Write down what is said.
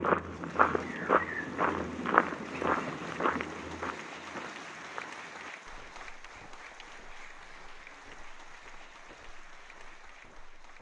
(no speech)